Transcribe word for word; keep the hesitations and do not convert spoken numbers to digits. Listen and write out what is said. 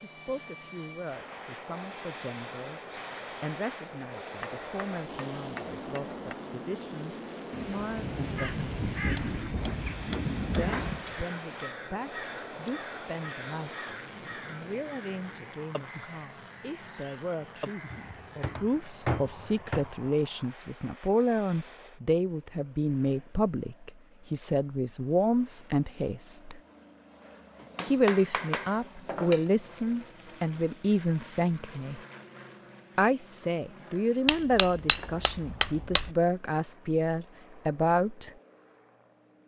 He spoke a few words to some of the generals, and recognizing the former commander of Rostóv's division, smiled and beckoned to him. "Then when we get back, do spend the night there, and we'll arrange a game of cards. If there were treaties or proofs of secret relations with Napoleon, they would have been made public," he said with warmth and haste. "He will lift me up, will listen, and will even thank me." "I say, do you remember our discussion in Petersburg?" asked Pierre, "about..."